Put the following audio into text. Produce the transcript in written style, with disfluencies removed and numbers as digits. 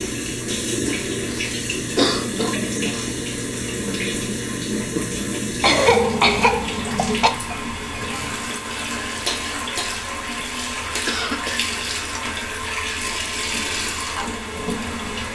(no speech)